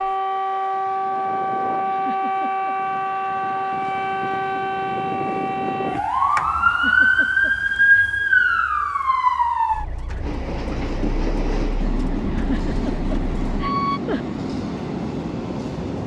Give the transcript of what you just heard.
(no speech)